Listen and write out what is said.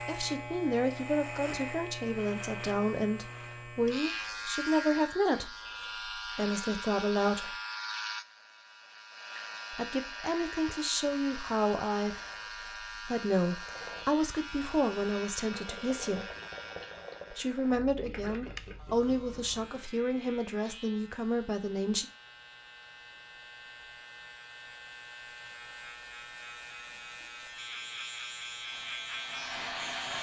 If she'd been there, he would have gone to her table and sat down, and we should never have met. Alistair thought aloud. I'd give anything to show you how But no, I was good before when I was tempted to kiss you. She remembered again, only with the shock of hearing him address the newcomer by the name she...